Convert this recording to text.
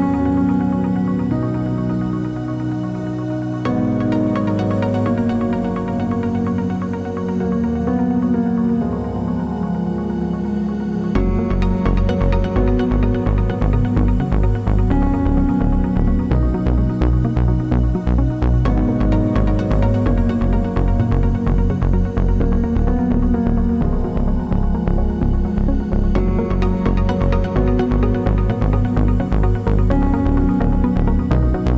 (no speech)